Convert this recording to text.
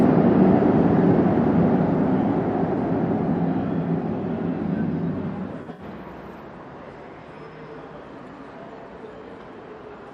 (no speech)